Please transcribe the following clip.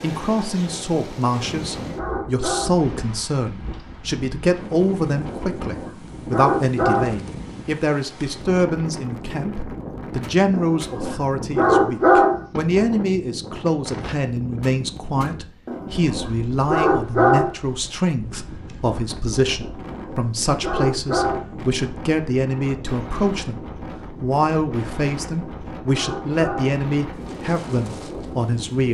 In crossing salt marshes, your sole concern should be to get over them quickly, without any delay. If there is disturbance in camp, the general's authority is weak. When the enemy is close at hand and remains quiet, he is relying on the natural strength of his position. From such places, we should get the enemy to approach them. While we face them, we should let the enemy have them on his rear.